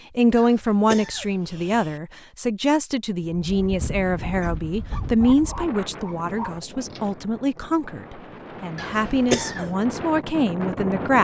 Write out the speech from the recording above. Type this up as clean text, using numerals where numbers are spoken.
in going from one extreme to the other, suggested to the ingenious heir of Harrowby the means by which the water ghost was ultimately conquered, and happiness once more came within the grasp